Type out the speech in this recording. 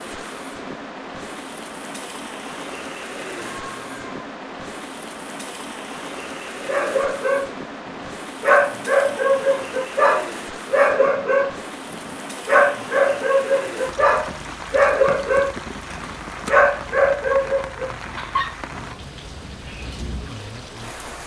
(no speech)